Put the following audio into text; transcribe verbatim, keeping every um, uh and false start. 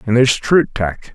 and there's TrueTech.